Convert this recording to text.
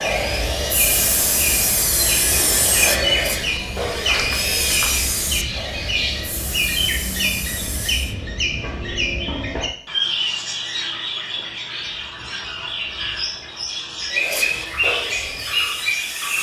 (no speech)